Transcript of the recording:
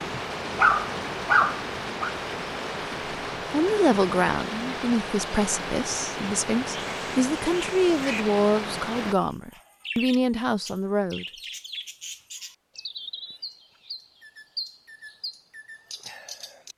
On the level ground, beneath this precipice of the Sphinx, is the country of the dwarves called Gomer, a convenient house on the road.